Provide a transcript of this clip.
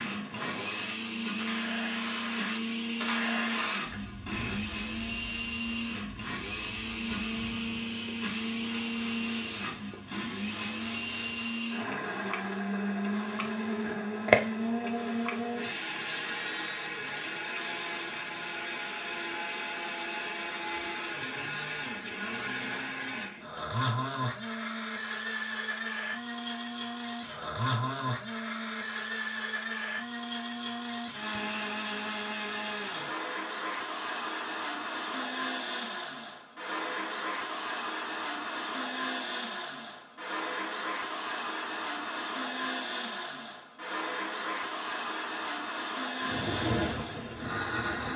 (no speech)